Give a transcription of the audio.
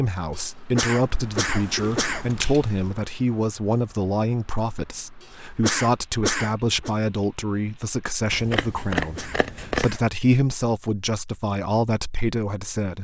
house, interrupted the preacher, and told him that he was one of the lying prophets, who sought to establish by adultery the succession of the crown, but that he himself would justify all that Peto had said.